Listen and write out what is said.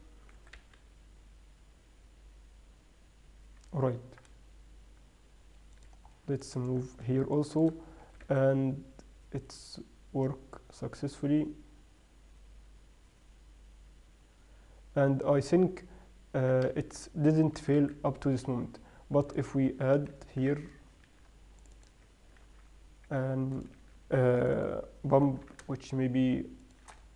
right. Let's move here also, and it's work successfully. And I think it didn't fail up to this moment. But if we add here an bump, which maybe